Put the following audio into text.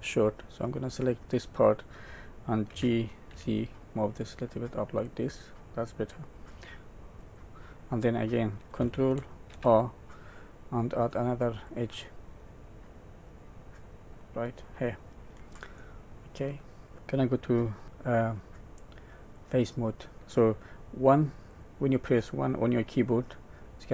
short. So I'm going to select this part and move this a little bit up like this. That's better. And then again Control R and add another edge right here. Okay, gonna go to face mode. So when you press 1 on your keyboard,